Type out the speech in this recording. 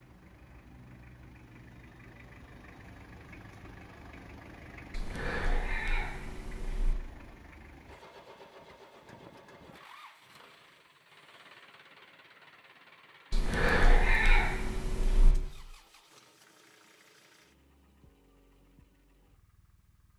(no speech)